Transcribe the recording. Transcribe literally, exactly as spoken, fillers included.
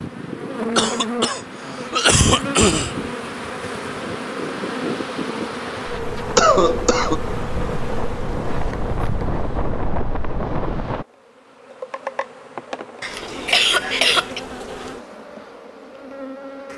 (no speech)